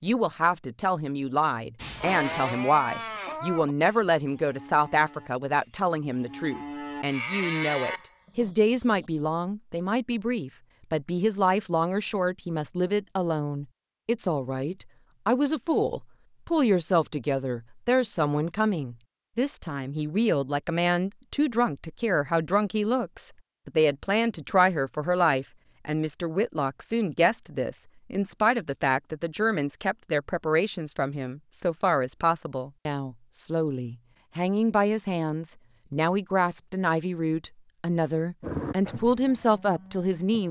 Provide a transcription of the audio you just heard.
You will have to tell him you lied, and tell him why. You will never let him go to South Africa without telling him the truth, and you know it. His days might be long, they might be brief, but be his life long or short, he must live it alone. It's all right. I was a fool. Pull yourself together. There's someone coming. This time he reeled like a man too drunk to care how drunk he looks. But they had planned to try her for her life, and Mr. Whitlock soon guessed this, in spite of the fact that the Germans kept their preparations from him so far as possible. Now, slowly, hanging by his hands, now he grasped an ivy root, another, and pulled himself up till his knee